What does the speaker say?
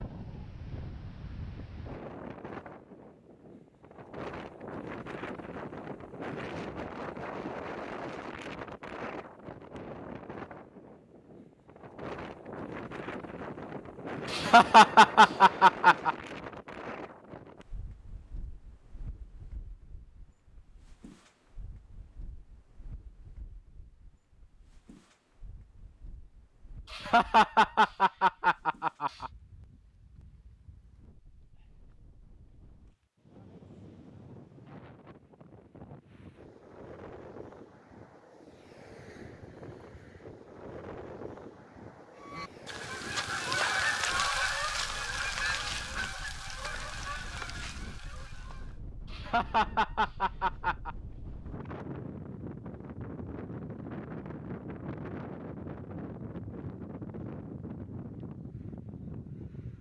(no speech)